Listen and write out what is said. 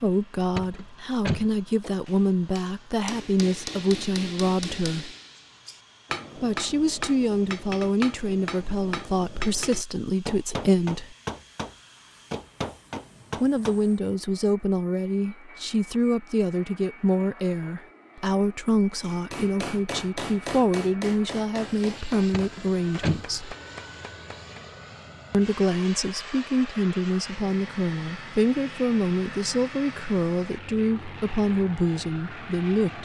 Oh God, how can I give that woman back the happiness of which I have robbed her? But she was too young to follow any train of repellent thought persistently to its end. One of the windows was open already. She threw up the other to get more air. Our trunks are in Okochi to be forwarded when we shall have made permanent arrangements. Turned a glance of speaking tenderness upon the colonel, fingered for a moment the silvery curl that drooped upon her bosom, then looked